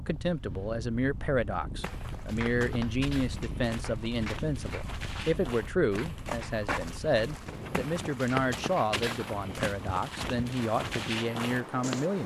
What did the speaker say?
contemptible as a mere paradox, a mere ingenious defense of the indefensible, if it were true, as has been said, that Mr. Bernard Shaw lived upon paradox, then he ought to be a mere common millionaire.